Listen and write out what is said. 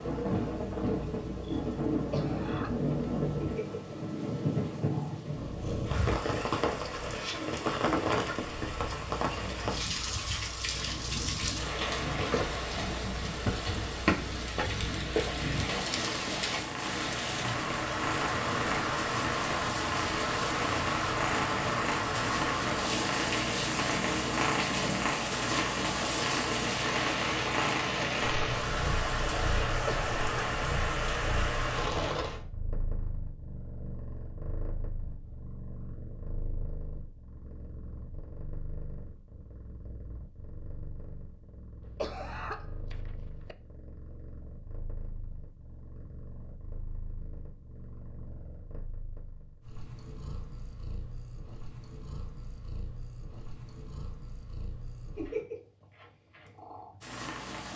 (no speech)